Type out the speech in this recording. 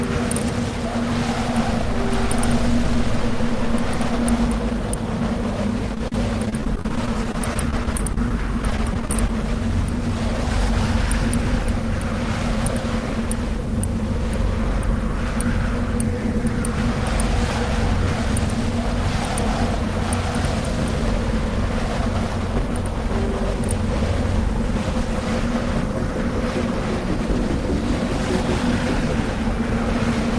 (no speech)